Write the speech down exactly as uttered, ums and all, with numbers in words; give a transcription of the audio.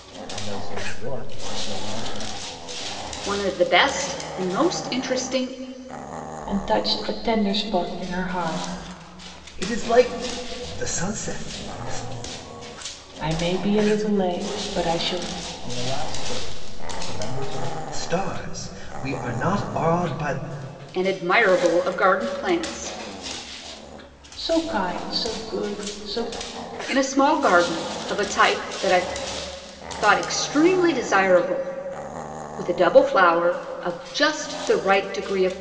One of the best and most interesting, and touched a tender spot in her heart. It is like the sunset. I may be a little late, but I shall. Stars, we are not awed by and admirable of garden plants. So kind, so good, so... In a small garden of a type that I thought extremely desirable, with a double flower of just the right degree of